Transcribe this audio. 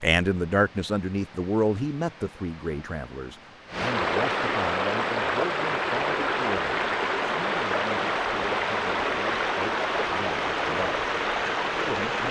And in the darkness underneath the world, he met the three gray travelers, and rushed upon them and drove them far before him.